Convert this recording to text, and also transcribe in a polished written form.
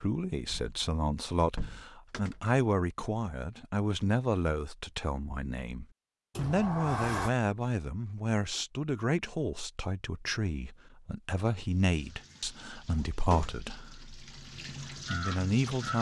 "Truly," said Sir Launcelot, "an I were required, I was never loath to tell my name." And then were they ware by them where stood a great horse tied to a tree, and ever he neighed and departed. And in an evil time